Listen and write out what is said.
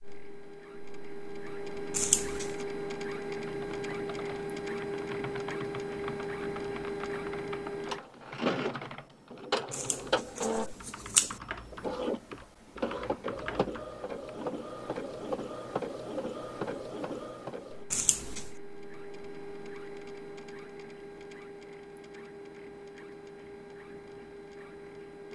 (no speech)